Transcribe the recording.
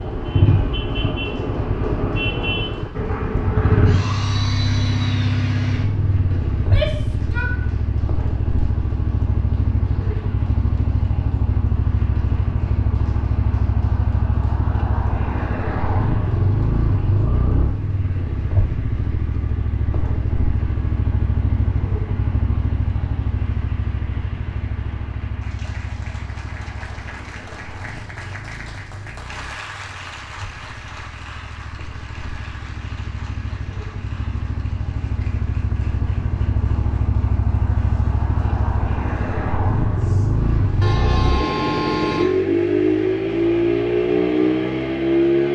(no speech)